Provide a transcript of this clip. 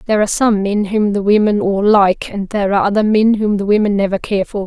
There are some men whom the women all like, and there are other men whom the women never care for.